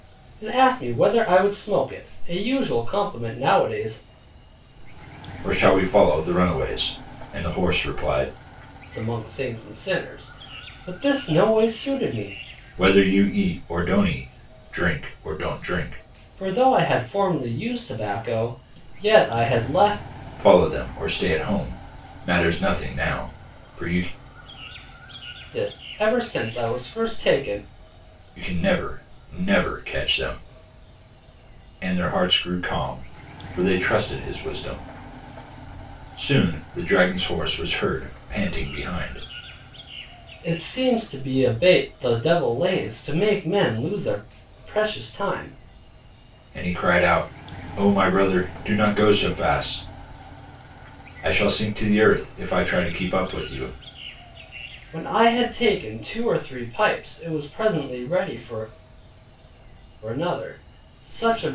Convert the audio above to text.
and asked me whether I would smoke it, a usual compliment nowadays. Or shall we follow the runaways? And the horse replied, It's among saints and sinners, but this no way suited me. Whether you eat or don't eat, drink or don't drink. For though I had formerly used tobacco, yet I had left. Follow them or stay at home. Matters nothing now, for you that ever since I was first taken, you can never catch them. And their hearts grew calm, for they trusted his wisdom. Soon the dragon's horse was heard panting behind. It seems to be a bait the devil lays to make men lose their precious time. And he cried out, "Oh, my brother, do not go so fast. I shall sink to the earth if I try to keep up with you." When I had taken 2 or 3 pipes, it was presently ready for another. Such a